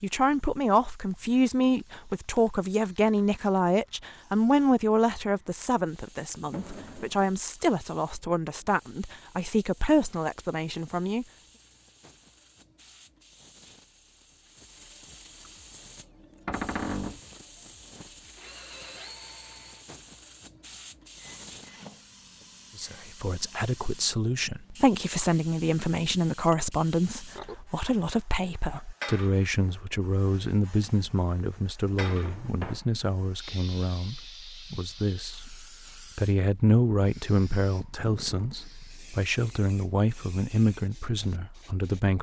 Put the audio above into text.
You try and put me off, confuse me with talk of Yevgeny Nikolaevich, and when with your letter of the 7th of this month, which I am still at a loss to understand, I seek a personal explanation from you. For its adequate solution. Thank you for sending me the information and the correspondence. What a lot of paper. Considerations which arose in the business mind of Mr. Lorry when business hours came around was this: that he had no right to imperil Tellson's by sheltering the wife of an immigrant prisoner under the Bank